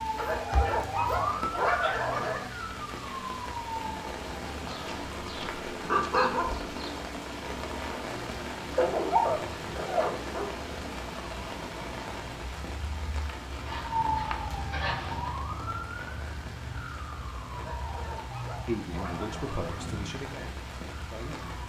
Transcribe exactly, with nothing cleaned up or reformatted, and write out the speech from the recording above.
Evening language proposed to Michigan.